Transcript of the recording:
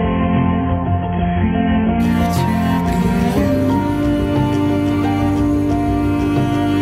(no speech)